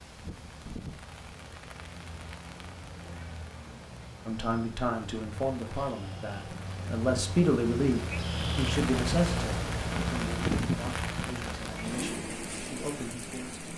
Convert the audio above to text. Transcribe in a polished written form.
from time to time to inform the Parliament that, unless speedily relieved, he should be necessitated to open his forces.